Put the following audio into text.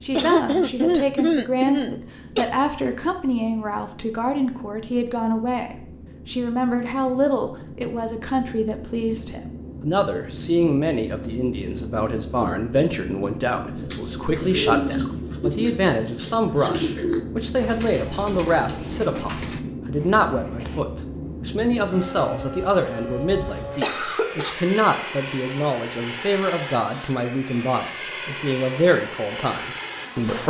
She found she had taken for granted that after accompanying Ralph to Gardencourt he had gone away. She remembered how little it was a country that pleased him. Another, seeing many of the Indians about his barn, ventured and went down, but was quickly shot down. But the advantage of some brush, which they had laid upon the raft to sit upon, I did not wet my foot, which many of themselves at the other end were mid-leg deep, which cannot but be acknowledged as a favor of God to my weakened body, it being a very cold time. But